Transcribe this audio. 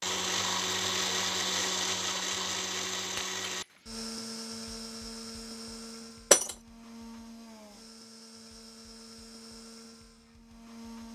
(no speech)